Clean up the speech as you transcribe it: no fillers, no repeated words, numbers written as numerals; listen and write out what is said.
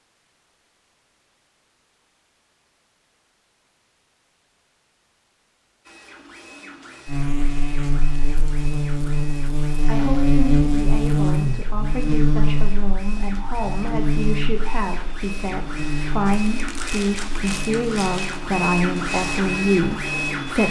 I hope you will be able to offer you such a room and home as you should have, he said. Fine, the sincere love that I am offering you, said